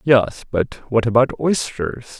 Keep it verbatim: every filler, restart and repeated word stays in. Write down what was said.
Yes, but what about oysters?